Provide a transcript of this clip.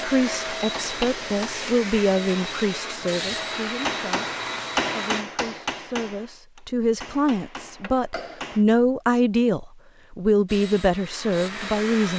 increased expertness will be of increased service to himself, of increased service to his clients, but no ideal will be the better served by reason.